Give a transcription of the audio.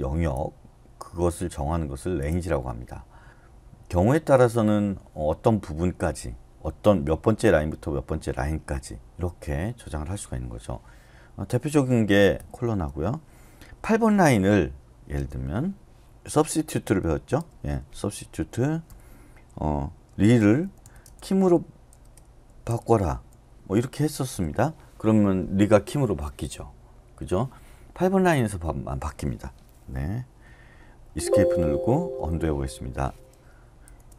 영역, 그것을 정하는 것을 레인지라고 합니다. 경우에 따라서는 어떤 부분까지, 어떤 몇 번째 라인부터 몇 번째 라인까지 이렇게 저장을 할 수가 있는 거죠. 대표적인 게 콜론하고요. 8번 라인을 예를 들면 substitute를 배웠죠. 예, substitute 리를 킴으로 바꿔라 뭐 이렇게 했었습니다. 그러면 리가 킴으로 바뀌죠. 그죠? 8번 라인에서만 바뀝니다. 네. 이스케이프 누르고 언두 해보겠습니다.